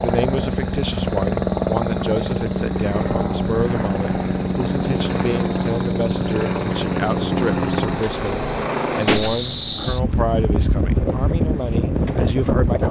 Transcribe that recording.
The name was a fictitious one that Joseph had set down on the spur of the moment, his intention being to send a messenger who should outstrip Sir Crispin, and warn Colonel Pride of his coming. "Army nor money, as you have heard my